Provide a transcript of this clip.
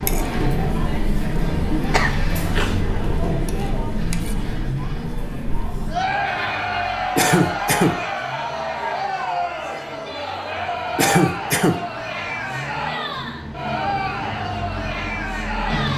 (no speech)